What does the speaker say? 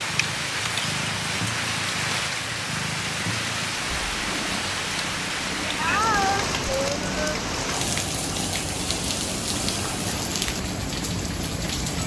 (no speech)